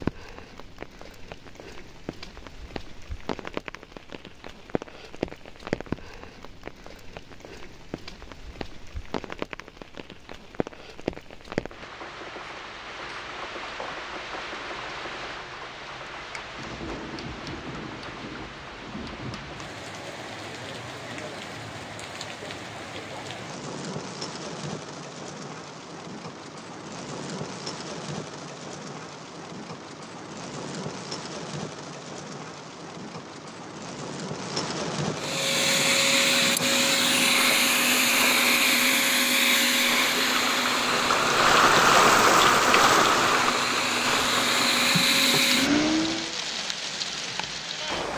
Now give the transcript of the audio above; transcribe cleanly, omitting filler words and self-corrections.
(no speech)